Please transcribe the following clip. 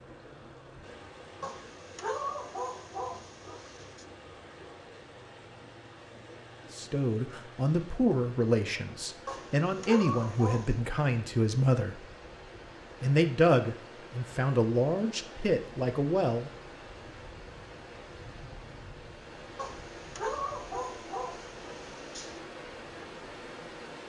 Bestowed on the poorer relations and on anyone who had been kind to his mother. And they dug and found a large pit like a well.